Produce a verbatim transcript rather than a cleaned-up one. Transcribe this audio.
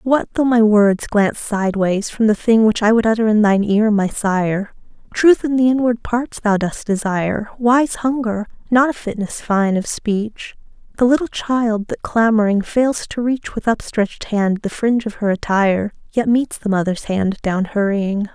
What though my words glance sideways from the thing which I would utter in thine ear, my sire? Truth in the inward parts thou dost desire, wise hunger, not a fitness fine of speech. The little child that clamoring fails to reach with upstretched hand the fringe of her attire, yet meets the mother's hand down hurrying.